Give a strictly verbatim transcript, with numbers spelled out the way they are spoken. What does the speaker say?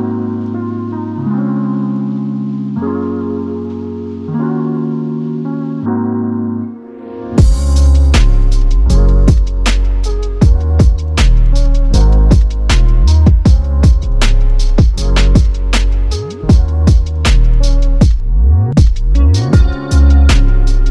(no speech)